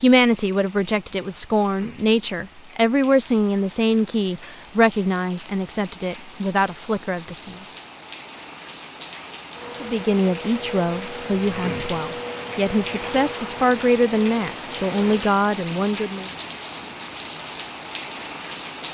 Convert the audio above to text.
Humanity would have rejected it with scorn. Nature, everywhere singing in the same key, recognized and accepted it without a flicker of deceit. The beginning of each row till you have 12. Yet his success was far greater than Matt's, though only God and one good man.